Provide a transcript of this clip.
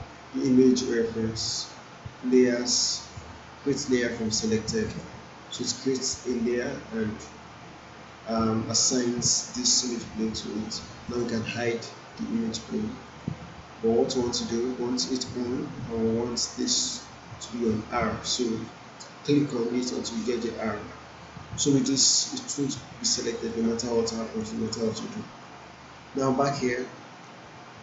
image reference layers, create layer from selected. So it creates a layer and assigns this image plane to it. Now we can hide the image plane. But what we want to do, once it's on, I want this to be on R. So click on it until you get the R. So with this, it will be selected no matter what happens, no matter what you do. Now back here,